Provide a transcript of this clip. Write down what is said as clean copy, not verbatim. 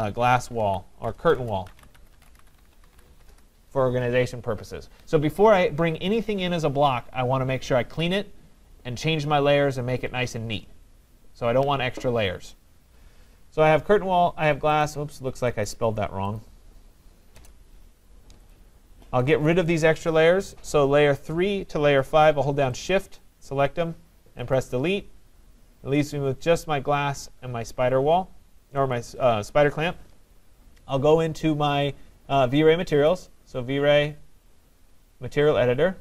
glass wall or curtain wall for organization purposes. So before I bring anything in as a block, I want to make sure I clean it and change my layers and make it nice and neat. So I don't want extra layers. So I have curtain wall, I have glass. Oops, looks like I spelled that wrong. I'll get rid of these extra layers. So layer 3 to layer 5, I'll hold down Shift, select them, and press Delete. It leaves me with just my glass and my spider wall, or my spider clamp. I'll go into my V-Ray materials. So V-Ray Material Editor.